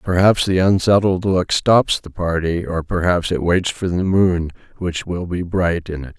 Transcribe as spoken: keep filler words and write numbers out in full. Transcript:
Perhaps the unsettled look stops the party, or perhaps it waits for the moon, which will be bright in it.